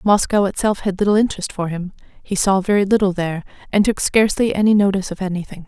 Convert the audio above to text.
Moscow itself had little interest for him. He saw very little there, and took scarcely any notice of anything.